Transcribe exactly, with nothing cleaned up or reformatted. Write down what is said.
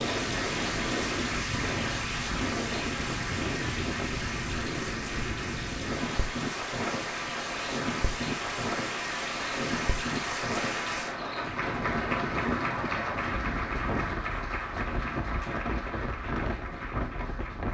(no speech)